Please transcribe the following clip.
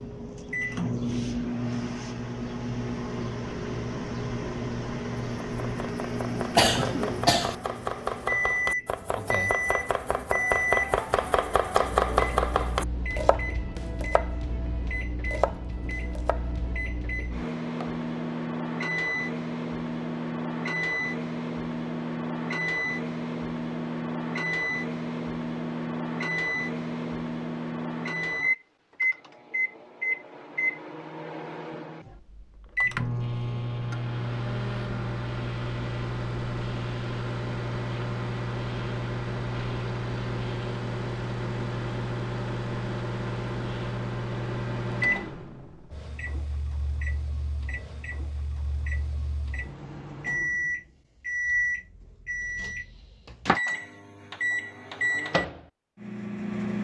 (no speech)